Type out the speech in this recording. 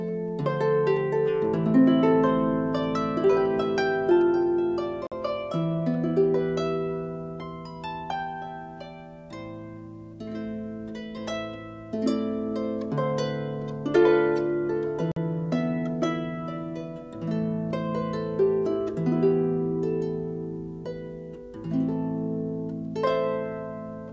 (no speech)